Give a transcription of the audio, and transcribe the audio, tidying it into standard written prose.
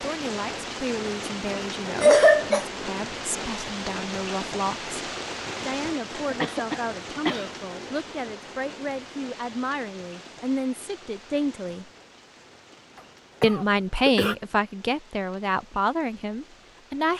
Thorny likes clear roots and berries, you know. Crab, splashing down her rough locks. Diana poured herself out a tumblerful, looked at its bright red hue admiringly, and then sipped it daintily. Didn't mind paying if I could get there without bothering him, and I